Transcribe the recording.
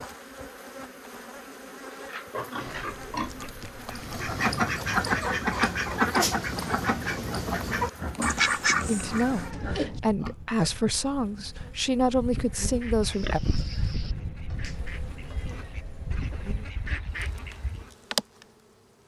To know, and as for songs, she not only could sing those from